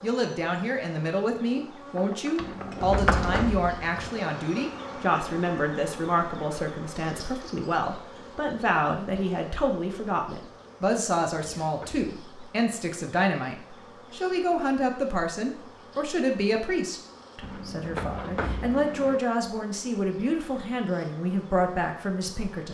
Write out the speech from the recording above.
You'll live down here in the middle with me, won't you? All the time you aren't actually on duty? Joss remembered this remarkable circumstance perfectly well, but vowed that he had totally forgotten it. Buzzsaws are small too, and sticks of dynamite. Shall we go hunt up the parson, or should it be a priest? Said her father, and let George Osborne see what a beautiful handwriting we have brought back from Miss Pinkerton.